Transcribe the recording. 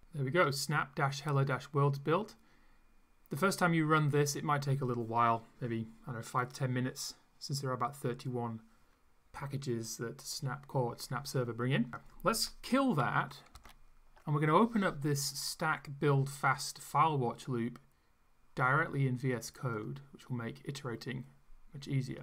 There we go, snap-hello-world's built. The first time you run this, it might take a little while, maybe, I don't know, 5 to 10 minutes, since there are about 31 packages that Snap Core, Snap Server bring in. Let's kill that, and we're going to open up this stack build fast file watch loop directly in VS Code, which will make iterating much easier.